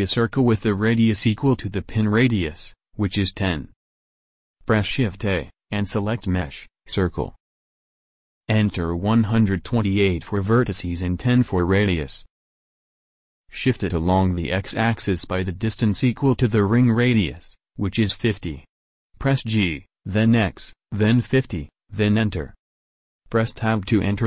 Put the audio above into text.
a circle with a radius equal to the pin radius, which is 10. Press Shift A, and select Mesh, Circle. Enter 128 for vertices and 10 for radius. Shift it along the x-axis by the distance equal to the ring radius, which is 50. Press G, then X, then 50, then Enter. Press Tab to enter